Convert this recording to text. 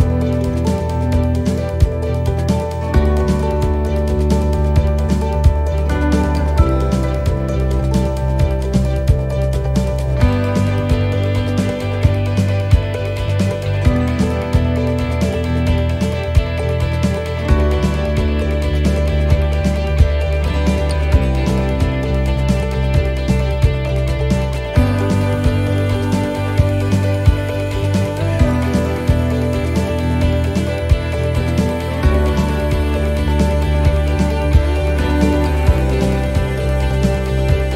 (no speech)